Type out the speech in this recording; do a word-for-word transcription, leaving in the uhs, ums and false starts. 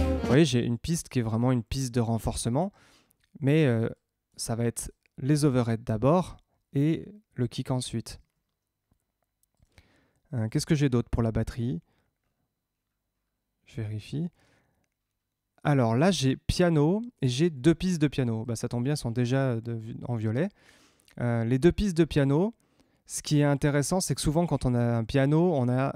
Vous voyez, j'ai une piste qui est vraiment une piste de renforcement, mais euh, ça va être les overheads d'abord et le kick ensuite. Euh, Qu'est-ce que j'ai d'autre pour la batterie? Je vérifie. Alors là, j'ai piano et j'ai deux pistes de piano. Bah, ça tombe bien, elles sont déjà de, en violet. Euh, les deux pistes de piano, ce qui est intéressant, c'est que souvent, quand on a un piano, on a